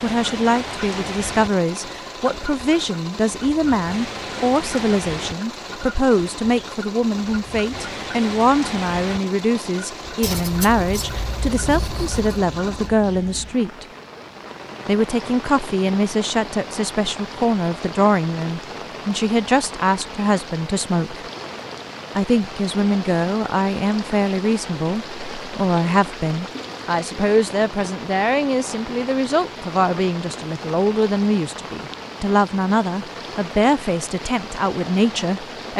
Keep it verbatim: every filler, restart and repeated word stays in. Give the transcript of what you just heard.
What I should like to be able to discover is, what provision does either man or civilization propose to make for the woman whom fate and wanton irony reduces, even in marriage, to the self-considered level of the girl in the street? They were taking coffee in Missus Shattuck's special corner of the drawing-room, and she had just asked her husband to smoke. I think, as women go, I am fairly reasonable, or I have been. I suppose their present daring is simply the result of our being just a little older than we used to be. To love none other, a barefaced attempt to outwit nature,